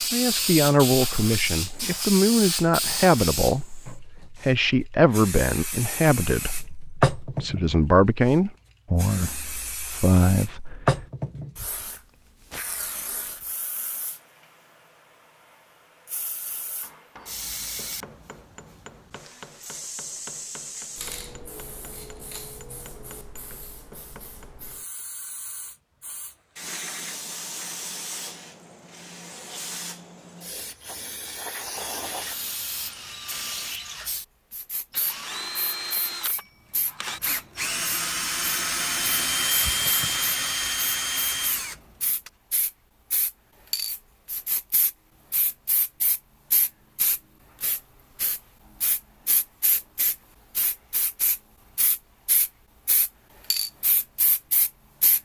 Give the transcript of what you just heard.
I ask the Honorable Commission, if the moon is not habitable, has she ever been inhabited? Citizen Barbicane. 4, 5.